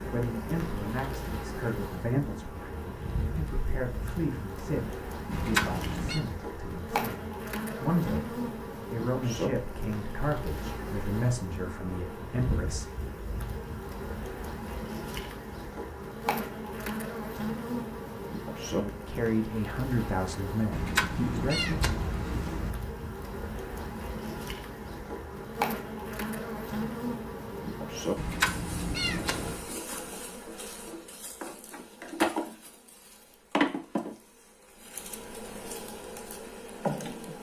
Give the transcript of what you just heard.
When the Emperor Maximus heard that the Vandals were coming, he prepared to flee from the city. He thought the city to himself. One day, a Roman ship came to Carthage with a messenger from the Empress. Carried 100,000 men. He was ready.